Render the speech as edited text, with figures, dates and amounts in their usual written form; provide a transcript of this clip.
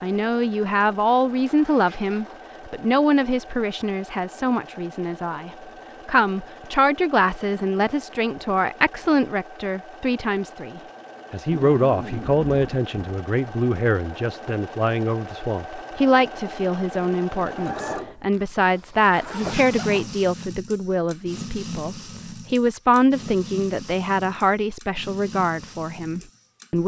I know you have all reason to love him, but no one of his parishioners has so much reason as I. Come, charge your glasses, and let us drink to our excellent rector 3 times 3. As he rode off, he called my attention to a great blue heron just then flying over the swamp. He liked to feel his own importance, and besides that, he cared a great deal for the goodwill of these people. He was fond of thinking that they had a hearty special regard for him, and